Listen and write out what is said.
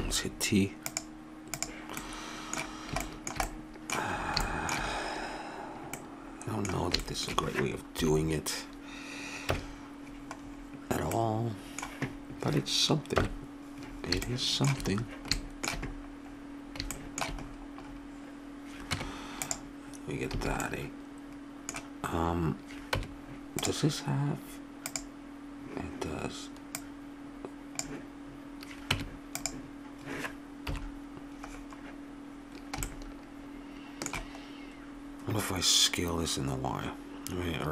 Let's hit T. I don't know that this is a great way of doing it at all, but it's something. It is something. We get that. Does this have? It does. What if I scale this in the Y?